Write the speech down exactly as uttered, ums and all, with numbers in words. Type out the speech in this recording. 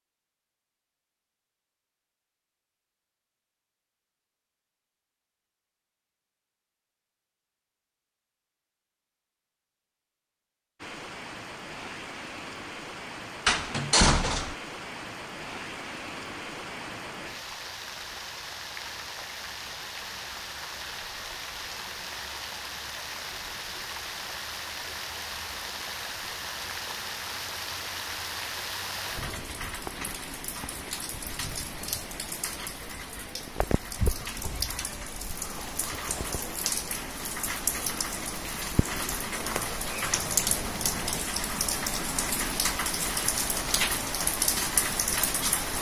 (no speech)